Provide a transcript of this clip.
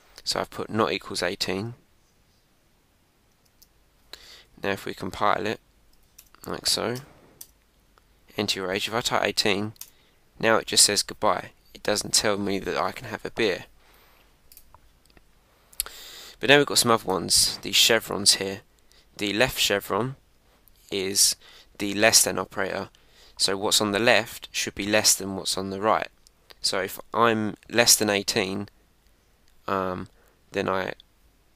So I've put not equals 18. Now if we compile it, like so, enter your age. If I type 18, now it just says goodbye. It doesn't tell me that I can have a beer. But now we've got some other ones, these chevrons here. The left chevron is the less than operator. So what's on the left should be less than what's on the right. So if I'm less than 18, then